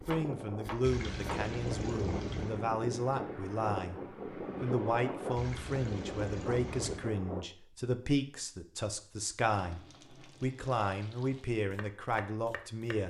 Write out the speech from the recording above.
Spring from the gloom of the canyon's womb, in the valley's lap we lie, from the white foam fringe where the breakers cringe, to the peaks that tusk the sky. We climb and we peer in the crag-locked mere,